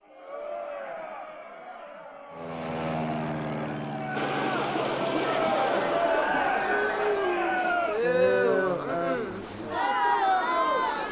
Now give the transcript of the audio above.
Boo. Mm-mm.